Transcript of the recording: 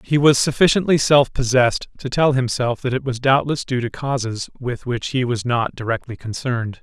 He was sufficiently self-possessed to tell himself that it was doubtless due to causes with which he was not directly concerned.